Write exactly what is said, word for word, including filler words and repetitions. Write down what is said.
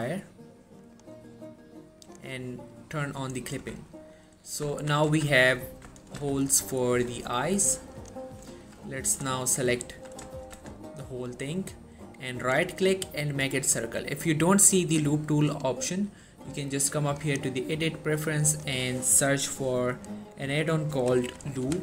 and turn on the clipping. So now we have holes for the eyes. Let's now select the whole thing and right click and make it circle. If you don't see the loop tool option, you can just come up here to the edit preference and search for an add-on called loop.